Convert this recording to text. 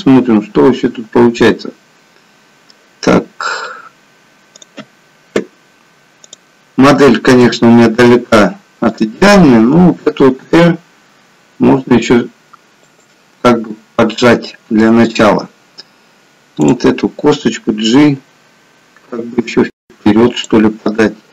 Смотрим, что вообще тут получается. Так. Модель, конечно, у меня далека от идеальной, но вот эту вот R можно еще как бы поджать для начала. Вот эту косточку G как бы еще вперед, что ли, подать.